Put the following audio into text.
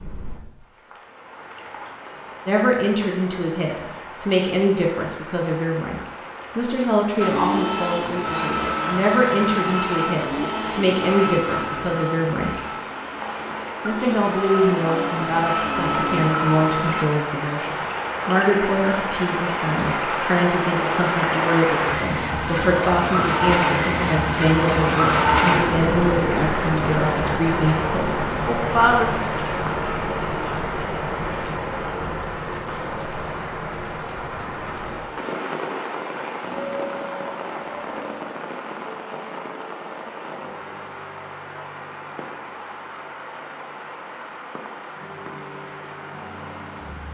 Never entered into his head to make any difference because of their rank. Mr. Hill treated all his fellow creatures alike. Never entered into his head to make any difference because of their rank. Mr. Hill blew his nose and got up to snuff the candles and warm to conceal his emotion. Margaret poured out the tea in silence, trying to think of something agreeable to say, but her thoughts moved to answer something like the bang of a door when the family leader asked him to get off his briefing coat. "Oh, Father!"